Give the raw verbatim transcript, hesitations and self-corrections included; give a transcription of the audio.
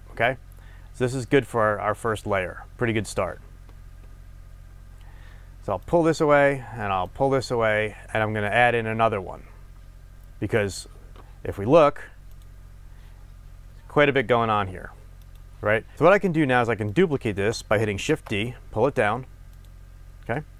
okay? So this is good for our, our first layer. Pretty good start. So I'll pull this away, and I'll pull this away, and I'm going to add in another one. Because if we look, quite a bit going on here, right? So what I can do now is I can duplicate this by hitting Shift D, pull it down, okay?